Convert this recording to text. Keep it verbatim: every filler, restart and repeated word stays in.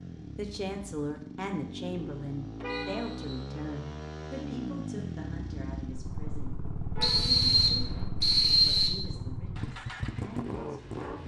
The Chancellor and the Chamberlain failed to return. The people took the hunter out of his prison.